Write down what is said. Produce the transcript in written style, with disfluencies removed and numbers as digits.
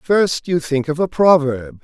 First, you think of a proverb.